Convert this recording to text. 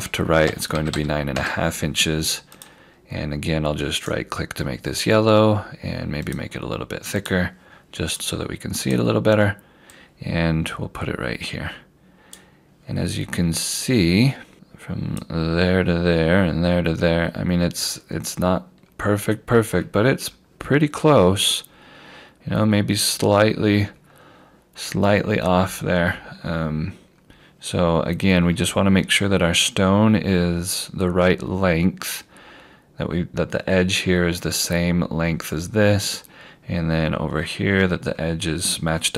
to right, it's going to be 9.5 inches. And again, I'll just right click to make this yellow and maybe make it a little bit thicker just so that we can see it a little better. And we'll put it right here. And as you can see, from there to there and there to there, I mean, it's not perfect, but it's pretty close. You know, maybe slightly off there. So again, we just want to make sure that our stone is the right length, that the edge here is the same length as this, and then over here that the edge is matched